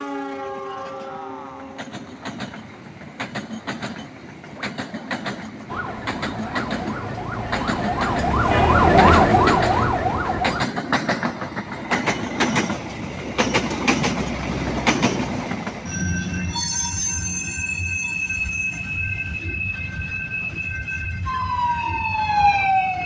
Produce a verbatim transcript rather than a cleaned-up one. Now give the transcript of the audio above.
(no speech)